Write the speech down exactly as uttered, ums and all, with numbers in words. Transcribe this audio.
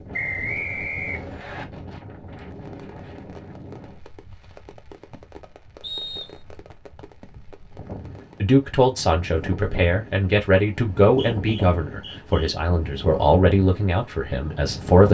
The Duke told Sancho to prepare and get ready to go and be governor, for his islanders were already looking out for him as for the